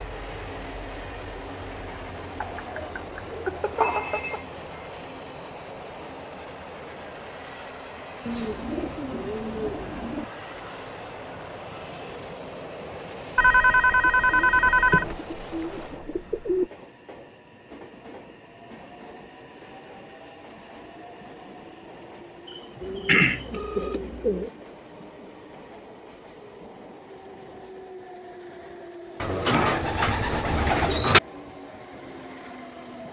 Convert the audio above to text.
(no speech)